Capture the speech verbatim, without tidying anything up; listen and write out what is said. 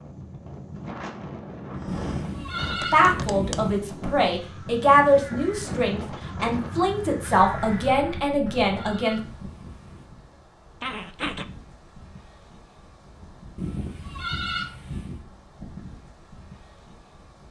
Baffled of its prey, it gathers new strength and flings itself again and again against